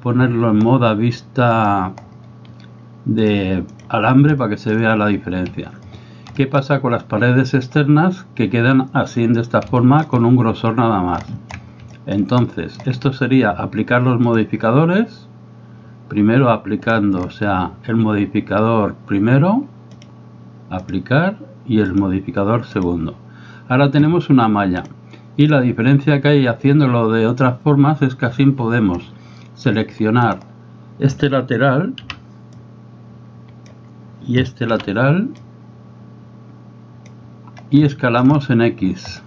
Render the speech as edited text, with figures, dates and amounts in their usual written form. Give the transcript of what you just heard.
ponerlo en modo a vista de alambre para que se vea la diferencia. ¿Qué pasa con las paredes externas? Que quedan así de esta forma con un grosor nada más. Entonces esto sería aplicar los modificadores, primero aplicando, o sea, el modificador primero, aplicar, y el modificador segundo. Ahora tenemos una malla, y la diferencia que hay haciéndolo de otras formas es que así podemos seleccionar este lateral y este lateral y escalamos en X.